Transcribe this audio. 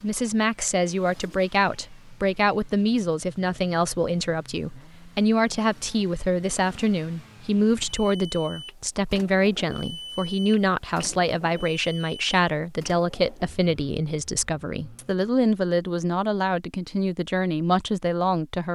Mrs. Max says you are to break out with the measles if nothing else will interrupt you, and you are to have tea with her this afternoon. He moved toward the door, stepping very gently, for he knew not how slight a vibration might shatter the delicate affinity in his discovery. The little invalid was not allowed to continue the journey, much as they longed to hurry